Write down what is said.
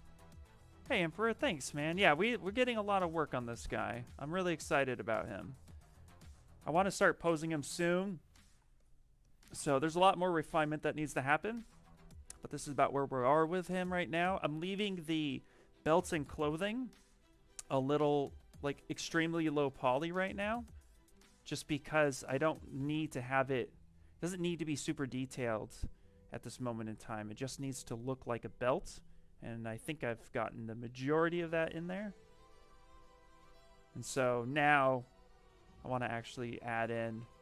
Hey, Emperor, thanks, man. Yeah, we're getting a lot of work on this guy. I'm really excited about him. I want to start posing him soon. So there's a lot more refinement that needs to happen. But this is about where we are with him right now. I'm leaving the belts and clothing a little, like, extremely low poly right now. Just because I don't need to have it. It doesn't need to be super detailed at this moment in time. It just needs to look like a belt. And I think I've gotten the majority of that in there. And so now I want to actually add in